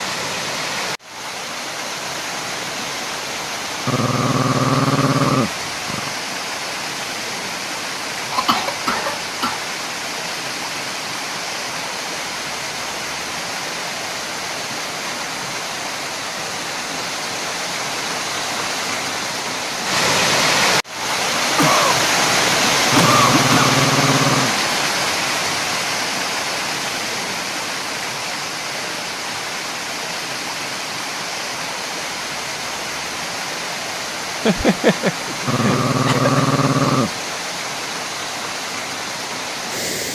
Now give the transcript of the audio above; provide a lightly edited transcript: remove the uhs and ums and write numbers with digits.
(no speech)